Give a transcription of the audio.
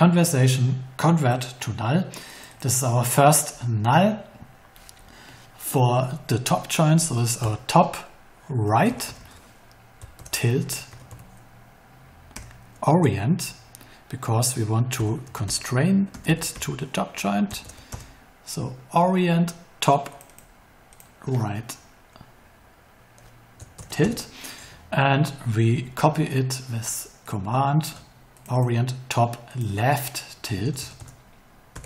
conversation convert to null. This is our first null for the top join. So this is our top right tilt orient, because we want to constrain it to the top joint. So orient top right tilt, and we copy it with command orient top left tilt.